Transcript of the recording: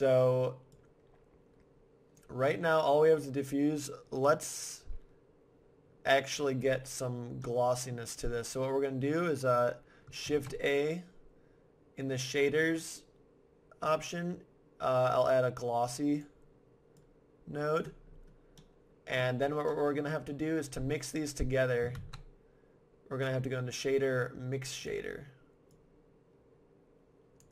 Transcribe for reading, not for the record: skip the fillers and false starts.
So right now all we have to diffuse. Let's actually get some glossiness to this. So what we're going to do is Shift A in the shaders option. I'll add a glossy node. And then what we're going to have to do is to mix these together. We're going to have to go into shader, mix shader.